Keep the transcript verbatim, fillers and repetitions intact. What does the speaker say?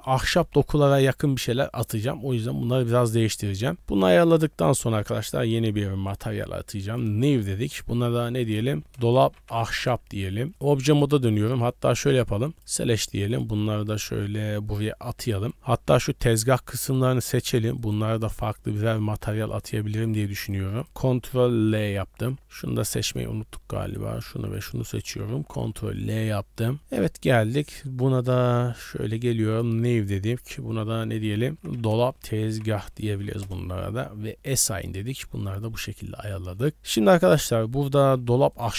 ahşap dokulara yakın bir şeyler atacağım. O yüzden bunları biraz değiştireceğim. Bunu ayarladıktan sonra arkadaşlar yeni bir materyal atacağım. New dedik. Buna da ne diyelim? Dolap ahşap diyelim. Obje moda dönüyorum. Hatta şöyle yapalım. Slash diyelim. Bunları da şöyle buraya atayalım. Hatta şu tezgah kısımlarını seçelim. Bunlara da farklı birer materyal atayabilirim diye düşünüyorum. Ctrl L yaptım. Şunu da seçmeyi unuttuk galiba. Şunu ve şunu seçiyorum. Ctrl L yaptım. Evet, geldik. Buna da şöyle geliyorum. New dedik. Buna da ne diyelim? Dolap tezgah diyebiliriz bunlara da. Ve assign dedik. Bunları da bu şekilde ayarladık. Şimdi arkadaşlar burada dolap ahşap